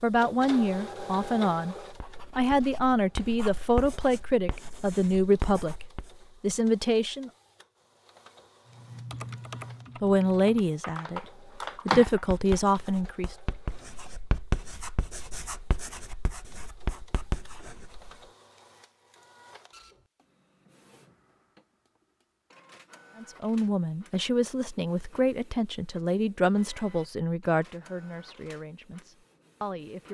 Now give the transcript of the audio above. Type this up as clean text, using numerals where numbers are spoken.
For about 1 year, off and on, I had the honor to be the photoplay critic of the New Republic. This invitation... But when a lady is added, the difficulty is often increased. Anne's own woman, as she was listening with great attention to Lady Drummond's troubles in regard to her nursery arrangements. Polly, if